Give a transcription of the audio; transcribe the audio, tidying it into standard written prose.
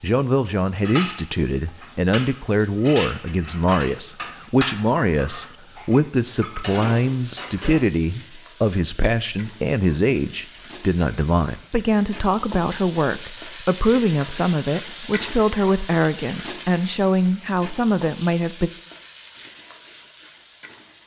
Jean Valjean had instituted an undeclared war against Marius, which Marius, with the sublime stupidity of his passion and his age, did not divine. Began to talk about her work, approving of some of it, which filled her with arrogance, and showing how some of it might have been